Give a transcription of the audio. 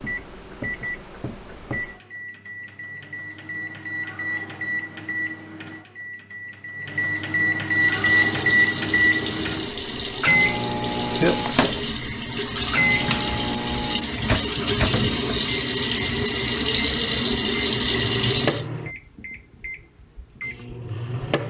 Yep.